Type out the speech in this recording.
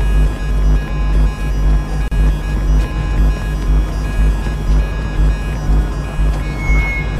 (no speech)